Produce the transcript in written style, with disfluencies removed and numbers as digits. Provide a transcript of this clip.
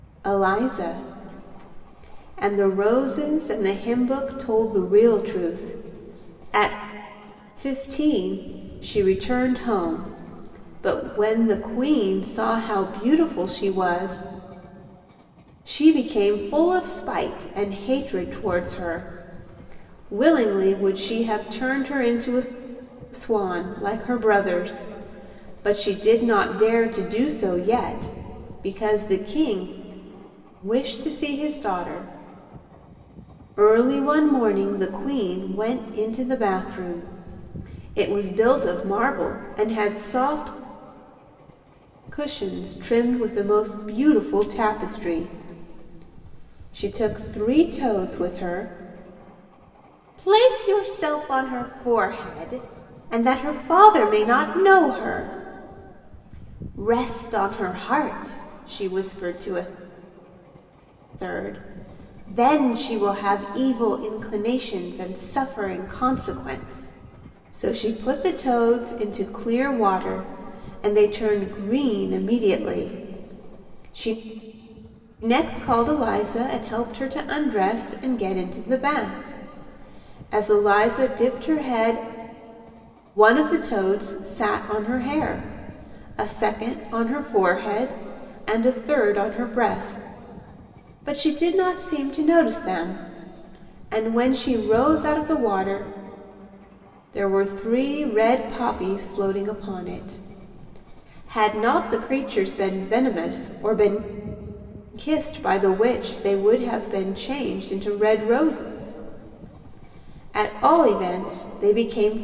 Eliza. And the roses and the hymn book told the real truth. At 15 she returned home, but when the Queen saw how beautiful she was, she became full of spite and hatred towards her. Willingly would she have turned her into a swan like her brothers, but she did not dare to do so yet, because the King wished to see his daughter. Early one morning the Queen went into the bathroom. It was built of marble and had soft cushions trimmed with the most beautiful tapestry. She took 3 toads with her. "Place yourself on her forehead, and that her father may not know her. Rest on her heart," she whispered to a 3rd. "Then she will have evil inclinations and suffer in consequence." So she put the toads into clear water, and they turned green immediately. She next called Eliza and helped her to undress and get into the bath. As Eliza dipped her head, one of the toads sat on her hair, a second on her forehead, and a 3rd on her breast. But she did not seem to notice them, and when she rose out of the water, there were 3 red poppies floating upon it. Had not the creatures been venomous or been kissed by the witch, they would have been changed into red roses. At all events, they became